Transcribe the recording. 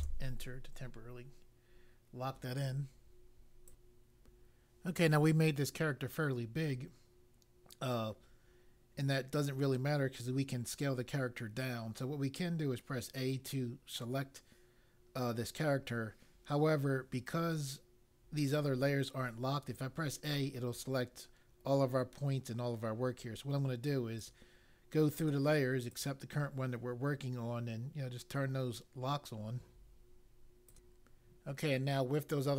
enter to temporarily lock that in. Okay, now we made this character fairly big, and that doesn't really matter because we can scale the character down. So what we can do is press A to select this character. However, because these other layers aren't locked, if I press A, it'll select all of our points and all of our work here. So what I'm going to do is go through the layers, except the current one that we're working on, and just turn those locks on. Okay, and now with those other